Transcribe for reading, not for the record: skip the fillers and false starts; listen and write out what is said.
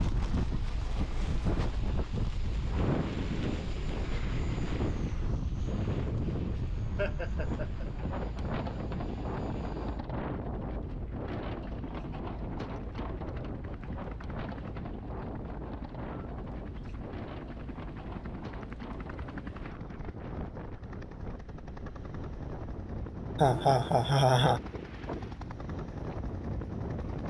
Ha ha ha ha ha ha.